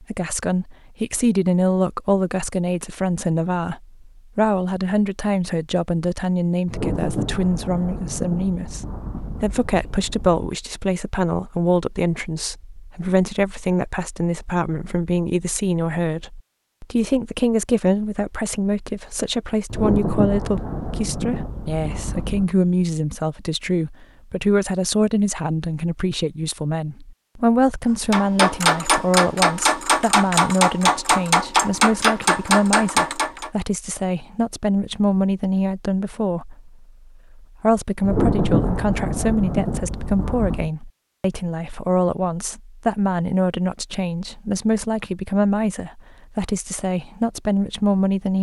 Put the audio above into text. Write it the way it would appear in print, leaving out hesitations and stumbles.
a Gascon, he exceeded in ill luck all the Gasconades of France and Navarre. Raoul had 100 times heard Job and D'Artagnan named together as the twins Romulus and Remus. Then Fouquet pushed a bolt which displaced the panel and walled up the entrance, and prevented everything that passed in this apartment from being either seen or heard. "Do you think the king has given, without pressing motive, such a place to one you call a little cuistre?" "Yes, a king who amuses himself, it is true, but who has had a sword in his hand and can appreciate useful men." When wealth comes to a man late in life, or all at once, that man, in order not to change, must most likely become a miser. That is to say, not spend much more money than he had done before, or else become a prodigal and contract so many debts as to become poor again. Late in life, or all at once, that man, in order not to change, must most likely become a miser. That is to say, not spend much more money than he